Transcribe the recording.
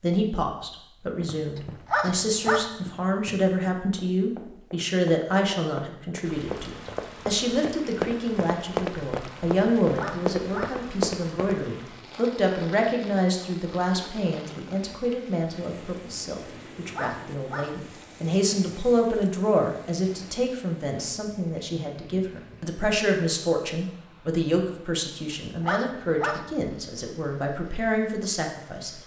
Then he paused, but resumed: "My sisters, if harm should ever happen to you, be sure that I shall not have contributed to it." As she lifted the creaking latch of her door, a young woman, who was at work on a piece of embroidery, looked up and recognized through the glass panes the antiquated mantle of purple silk which wrapped the old lady, and hastened to pull open a drawer, as if to take from thence something that she had to give her. With the pressure of misfortune, or the yoke of persecution, a man of courage begins, as it were, by preparing for the sacrifice.